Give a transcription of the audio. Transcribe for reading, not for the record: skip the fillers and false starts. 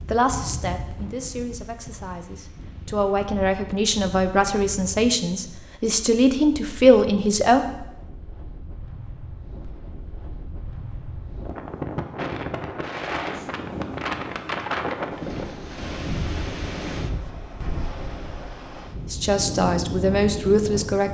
The last step in this series of exercises to awaken a recognition of vibratory sensations is to lead him to feel in his own. Chastised with the most ruthless correction.